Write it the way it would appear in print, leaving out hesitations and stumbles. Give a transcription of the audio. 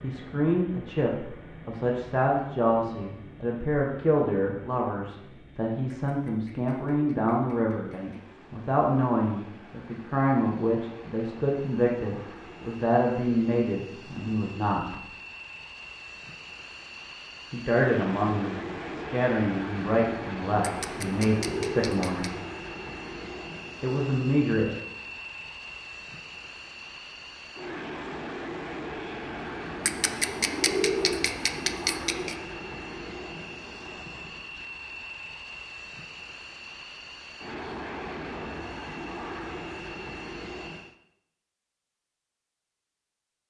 He screamed a chip of such savage jealousy at a pair of killdeer lovers that he sent them scampering down the river bank, without knowing that the crime of which they stood convicted was that of being mated, and he was not. He darted among them, scattering them right and left, and made the sycamore. It was a egret.